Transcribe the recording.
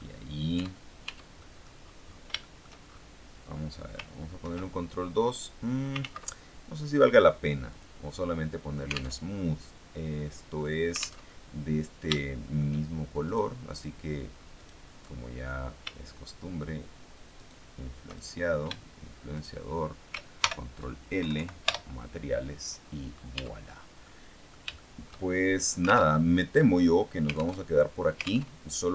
Y ahí vamos a ver, vamos a ponerle un control 2. No sé si valga la pena o solamente ponerle un smooth. Esto es de este mismo color, así que como ya es costumbre, influenciador, control L, materiales y voilà. Pues nada, me temo yo que nos vamos a quedar por aquí. Solo